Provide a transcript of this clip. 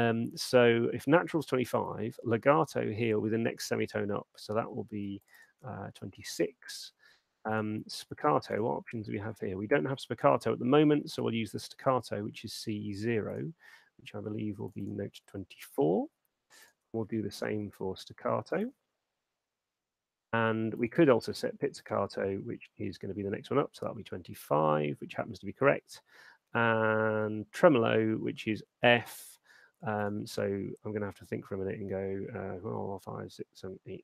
So if natural's 25, legato here with the next semitone up, so that will be 26. Spiccato, what options do we have here? We don't have spiccato at the moment, so we'll use the staccato, which is C0, which I believe will be note 24. We'll do the same for staccato. And we could also set pizzicato, which is going to be the next one up, so that'll be 25, which happens to be correct. And tremolo, which is F. So I'm going to have to think for a minute and go 4, 5, 6, 7, 8,